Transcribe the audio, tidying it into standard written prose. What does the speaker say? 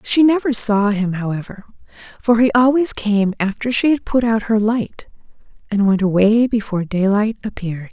She never saw him, however, for he always came after she had put out her light and went away before daylight appeared.